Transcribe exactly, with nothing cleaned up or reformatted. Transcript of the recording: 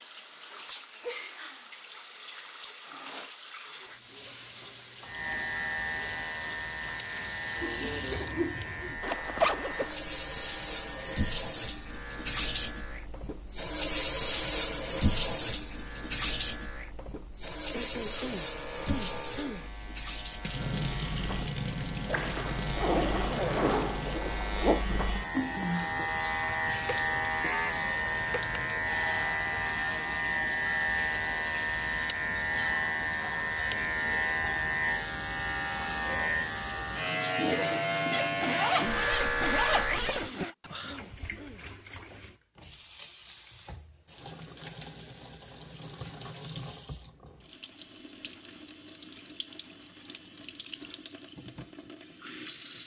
(no speech)